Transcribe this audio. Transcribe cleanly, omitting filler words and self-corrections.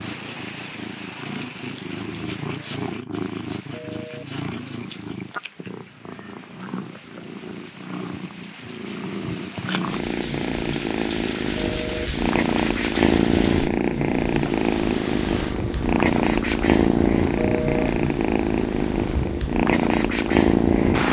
(no speech)